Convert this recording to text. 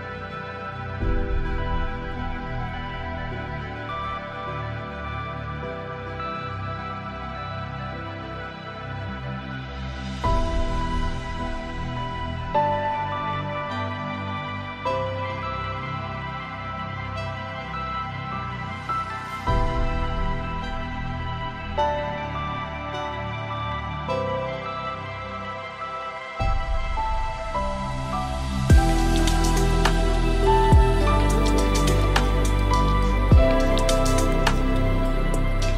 (no speech)